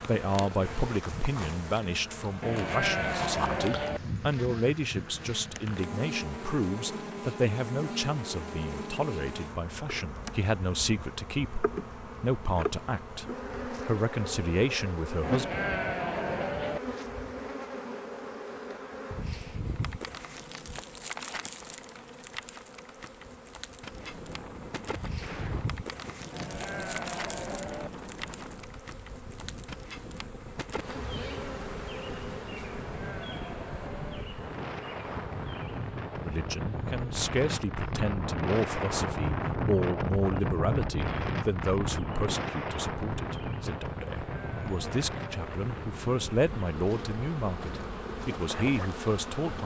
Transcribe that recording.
They are, by public opinion, banished from all rational society, and your ladyship's just indignation proves that they have no chance of being tolerated by fashion. He had no secret to keep, no part to act. Her reconciliation with her husband can scarcely pretend to more philosophy or more liberality than those who persecute to support it, said Dambert. It was this chaplain who first led my lord to Newmarket. It was he who first taught